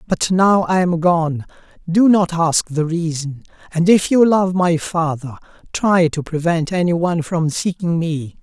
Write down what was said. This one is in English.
But now I am gone. Do not ask the reason, and if you love my father, try to prevent anyone from seeking me.